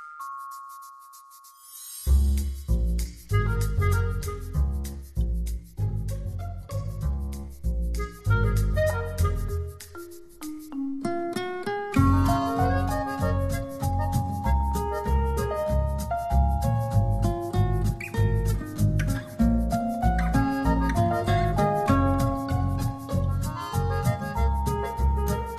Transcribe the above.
(no speech)